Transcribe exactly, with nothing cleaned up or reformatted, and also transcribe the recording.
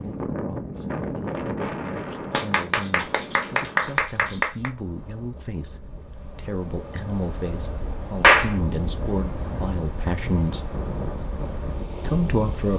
over the rocks, and the others approached the camel again, but it thrust out an evil yellow face, a terrible animal face, all seamed and scored with vile passions. "Come to offer